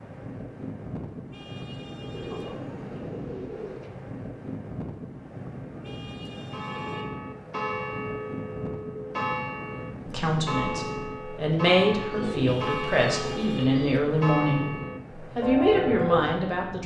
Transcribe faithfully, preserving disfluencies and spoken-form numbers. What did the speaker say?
Countenance, and made her feel depressed even in the early morning. Have you made up your mind about the